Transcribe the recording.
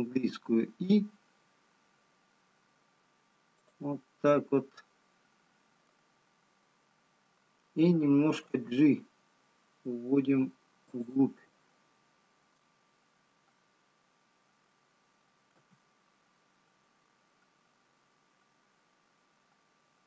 английскую «и». Вот так вот. И немножко G вводим вглубь.